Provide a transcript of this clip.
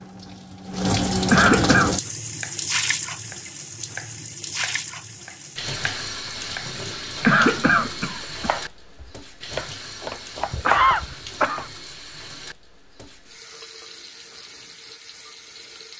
(no speech)